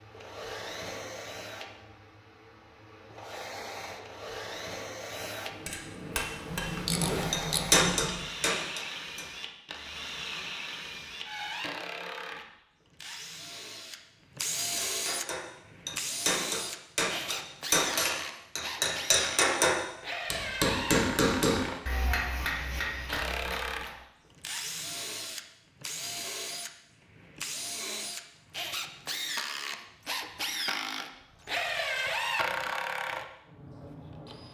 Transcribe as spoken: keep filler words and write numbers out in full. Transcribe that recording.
(no speech)